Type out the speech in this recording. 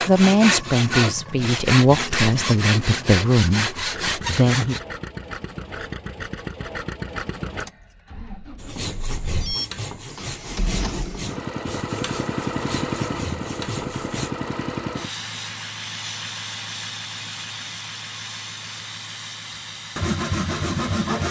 The man sprang to his feet and walked twice the length of the room. Then he